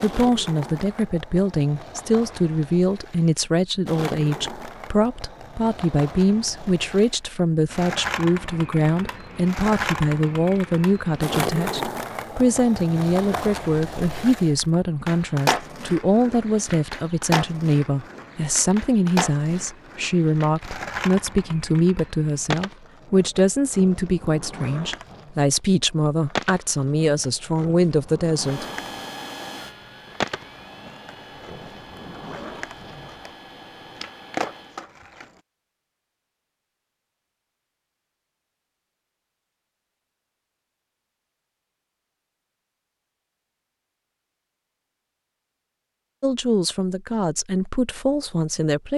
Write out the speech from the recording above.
The portion of the decrepit building still stood revealed in its wretched old age, propped partly by beams which reached from the thatched roof to the ground, and partly by the wall of a new cottage attached, presenting in yellow brickwork a hideous modern contrast to all that was left of its ancient neighbor. "There's something in his eyes," she remarked, not speaking to me but to herself, "which doesn't seem to be quite strange." "Thy speech, mother, acts on me as a strong wind of the desert." Jules from the gods and put false ones in their place.